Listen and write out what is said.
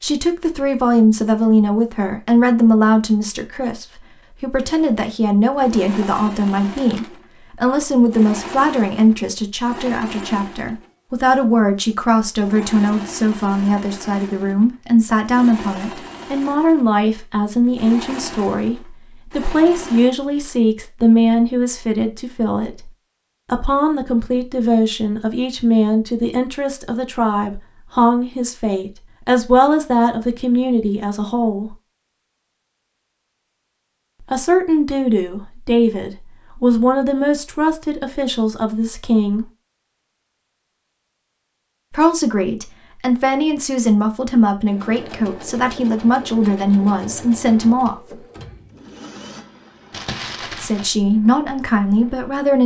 She took the 3 volumes of Evelina with her and read them aloud to Mr. Crisp, who pretended that he had no idea who the author might be, and listened with the most flattering interest to chapter after chapter. Without a word she crossed over to an old sofa on the other side of the room and sat down upon it. In modern life, as in the ancient story, the place usually seeks the man who is fitted to fill it. Upon the complete devotion of each man to the interest of the tribe hung his fate, as well as that of the community as a whole. A certain Dudu, David, was one of the most trusted officials of this king. Charles agreed, and Fanny and Susan muffled him up in a great coat so that he looked much older than he was, and sent him off. Said she, not unkindly, but rather in